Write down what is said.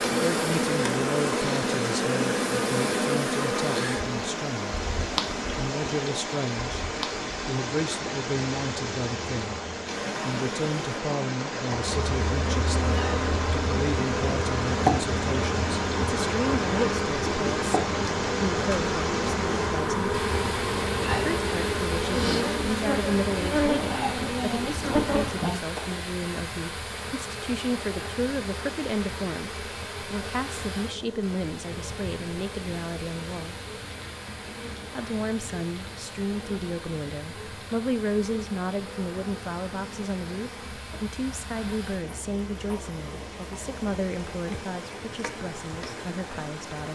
meeting with the lower parties is held at the Thornton Tavern in Strand, and Roger Lestrange, who had recently been knighted by the King and returned to Parliament by the City of Winchester, took a leading part in their consultations. It's a strange voice takes place. Out of the Middle Ages, but he instantly fancied himself in the room of the Institution for the Cure of the Crooked and Deformed, where casts of misshapen limbs are displayed in naked reality on the wall. A warm sun streamed through the open window. Lovely roses nodded from the wooden flower boxes on the roof, and 2 sky-blue birds sang rejoicingly, while the sick mother implored God's richest blessings on her pious daughter.